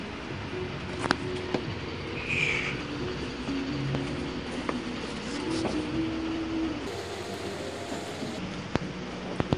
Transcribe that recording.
(no speech)